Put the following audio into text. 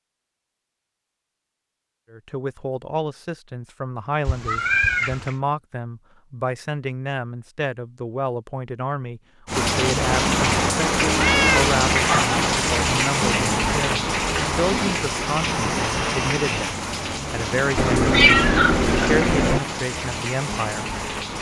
to withhold all assistance from the Highlanders than to mock them by sending them instead of the well-appointed army which they had absent, or rather Trojans of Constantine admitted them at a very young age, shared the administration of the empire,